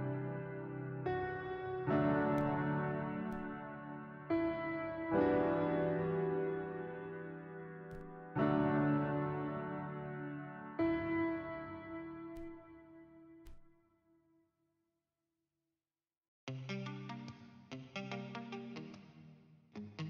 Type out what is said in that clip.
(no speech)